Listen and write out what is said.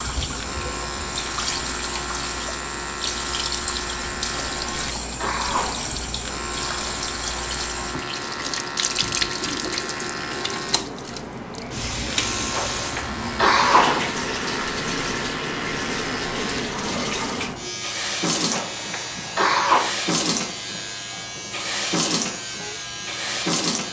(no speech)